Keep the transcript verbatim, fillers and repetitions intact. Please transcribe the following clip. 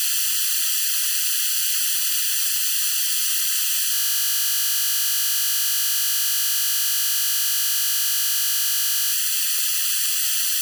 (no speech)